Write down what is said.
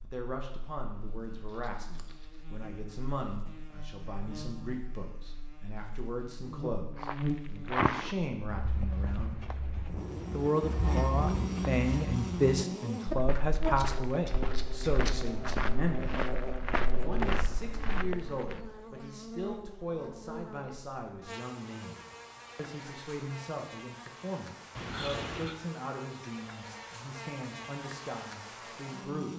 But there rushed upon me the words of Erasmus, "When I get some money, I shall buy me some Greek books, and afterwards some clothes," and a great shame wrapped me around. The world of claw and fang and fist and club has passed away, so say the scientists. One is 60 years old, but he still toiled side by side with young men. How does he persuade himself against the former? Love takes him out of his dreams, and he stands undisguised, a brute